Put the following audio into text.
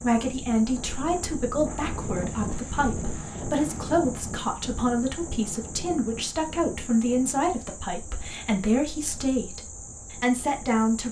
Raggedy Andy tried to wiggle backward up the pipe, but his clothes caught upon a little piece of tin which stuck out from the inside of the pipe, and there he stayed, and sat down to